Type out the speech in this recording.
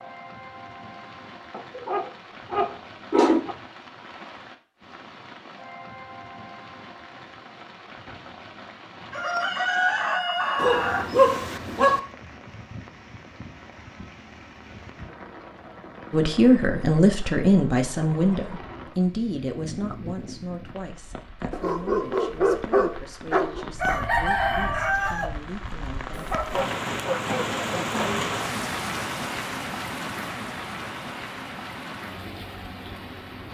Would hear her and lift her in by some window. Indeed, it was not once nor twice that for a moment she was fully persuaded she saw a great beast coming leaping on the